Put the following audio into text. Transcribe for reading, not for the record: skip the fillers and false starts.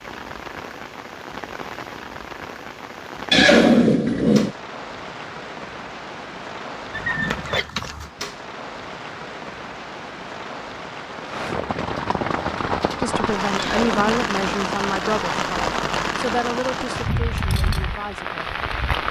Is to prevent any violent measures on my brother's part, so that a little precipitation may be advisable.